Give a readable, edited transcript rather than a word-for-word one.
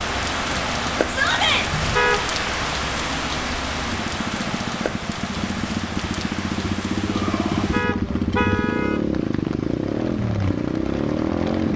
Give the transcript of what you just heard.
(no speech)